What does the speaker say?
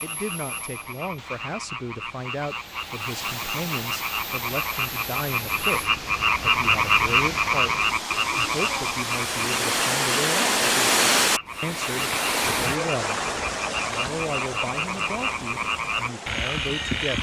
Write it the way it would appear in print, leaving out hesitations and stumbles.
It did not take long for Hassebu to find out that his companions had left him to die in the pit, but he had a brave heart and hoped that he might be able to find a way out. He answered, "Very well. Tomorrow I will buy him a donkey, and we can all go together."